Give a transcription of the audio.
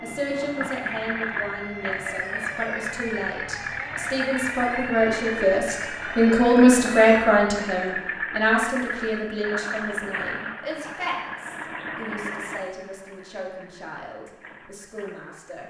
A surgeon was at hand with wine and medicines, but it was too late. Stephen spoke with Rachel first, then called Mr. Gradgrind to him and asked him to clear the blemish from his name. "It's facts," he used to say to Mr. Machokenchild, the schoolmaster,